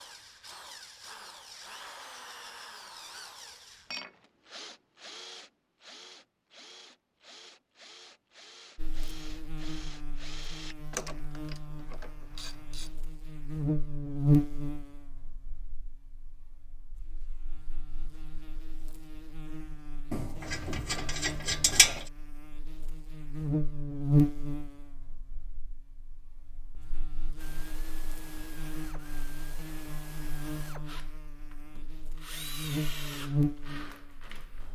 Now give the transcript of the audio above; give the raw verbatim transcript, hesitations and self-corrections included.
(no speech)